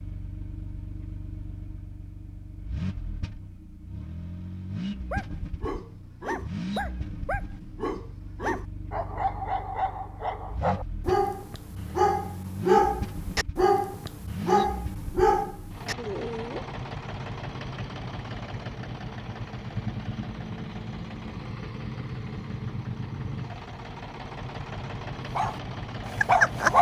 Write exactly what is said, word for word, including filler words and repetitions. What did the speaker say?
(no speech)